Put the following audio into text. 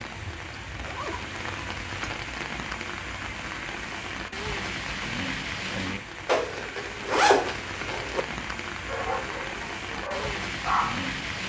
(no speech)